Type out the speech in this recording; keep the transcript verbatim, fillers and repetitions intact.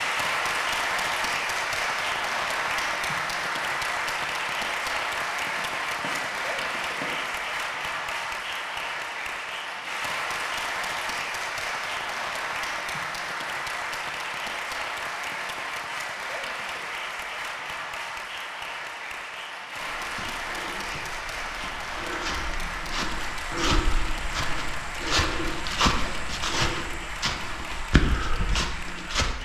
(no speech)